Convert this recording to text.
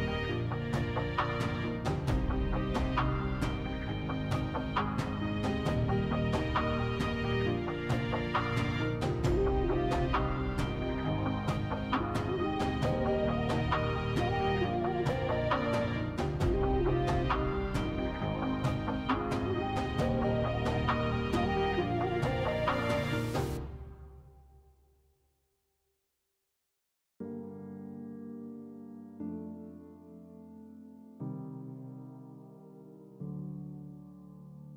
(no speech)